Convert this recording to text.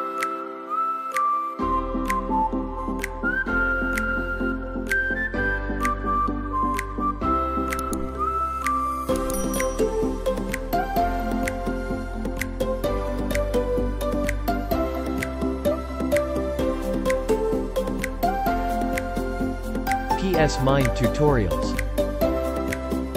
PS Mind tutorials.